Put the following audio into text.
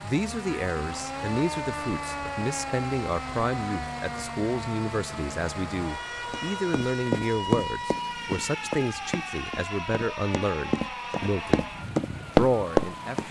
These are the errors, and these are the fruits of misspending our prime youth at the schools and universities as we do, either in learning mere words, or such things chiefly as were better unlearned. Milton. Roar in F